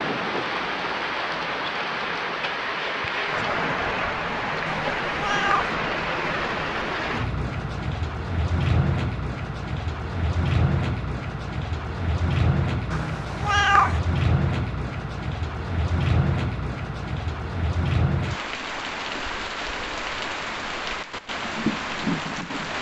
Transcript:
(no speech)